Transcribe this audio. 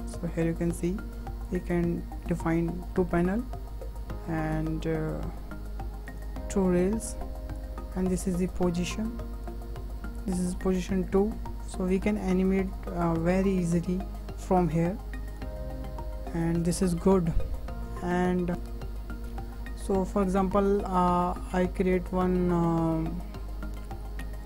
So here you can see we can define 2 panel and 2 rails, and this is the position. This is position 2, so we can animate very easily from here, and this is good. And so for example I create one